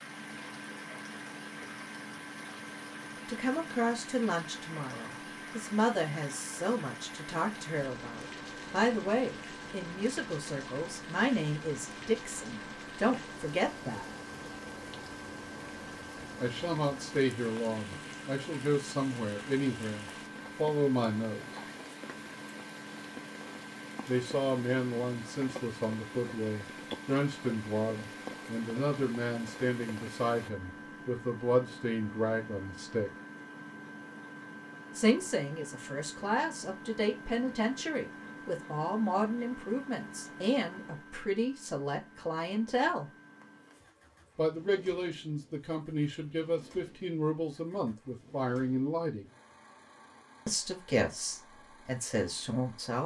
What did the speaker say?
to come across to lunch tomorrow. His mother has so much to talk to her about. By the way, in musical circles, my name is Dixon. Don't forget that. I shall not stay here long. I shall go somewhere, anywhere. Follow my nose. They saw a man lying senseless on the footway, drenched in blood, and another man standing beside him, with the blood-stained rag on his stick. Sing Sing is a first-class, up-to-date penitentiary, with all modern improvements, and a pretty select clientele. By the regulations, the company should give us 15 rubles a month with firing and lighting. List of guests. It says so